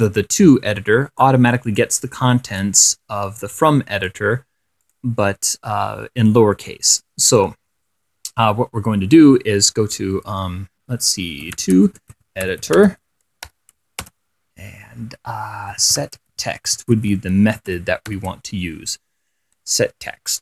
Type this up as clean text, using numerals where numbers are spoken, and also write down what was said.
the to editor automatically gets the contents of the from editor, but in lowercase. So what we're going to do is go to, let's see, to editor, and set text would be the method that we want to use. Set text.